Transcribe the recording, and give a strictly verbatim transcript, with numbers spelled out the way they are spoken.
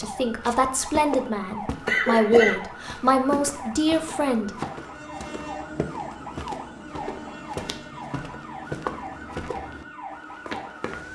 to think of that splendid man, my ward, my most dear friend.